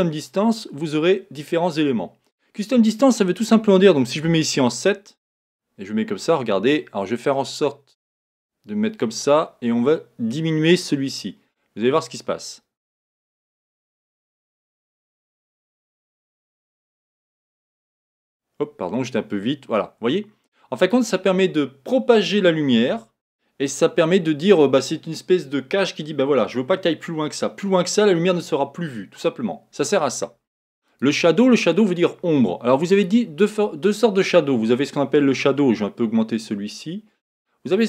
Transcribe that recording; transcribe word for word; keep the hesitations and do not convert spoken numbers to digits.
distance, vous aurez différents éléments. Custom distance, ça veut tout simplement dire, donc si je me mets ici en sept, et je mets comme ça, regardez, alors je vais faire en sorte de me mettre comme ça, et on va diminuer celui-ci. Vous allez voir ce qui se passe. Hop, pardon, j'étais un peu vite, voilà, vous voyez? En fin de compte, ça permet de propager la lumière, et ça permet de dire, bah, c'est une espèce de cache qui dit, bah voilà, je veux pas qu'elle aille plus loin que ça. Plus loin que ça, la lumière ne sera plus vue, tout simplement. Ça sert à ça. Le shadow, le shadow veut dire ombre. Alors vous avez dit deux, deux sortes de shadow. Vous avez ce qu'on appelle le shadow, je vais un peu augmenter celui-ci. Vous avez